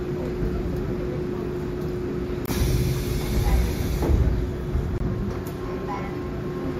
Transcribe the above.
(no speech)